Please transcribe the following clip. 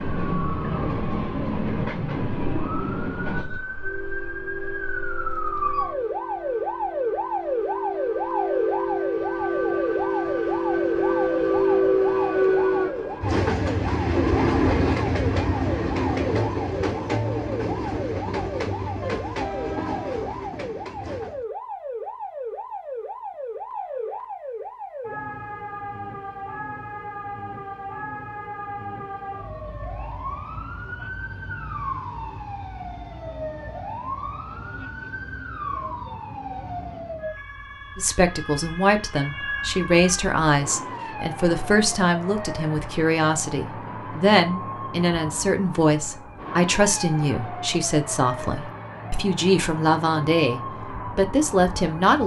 His spectacles and wiped them. She raised her eyes, and for the first time looked at him with curiosity. Then, in an uncertain voice, "I trust in you," she said softly. "Refugee from La Vendée," but this left him not